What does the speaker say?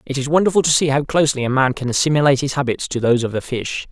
It is wonderful to see how closely a man can assimilate his habits to those of a fish.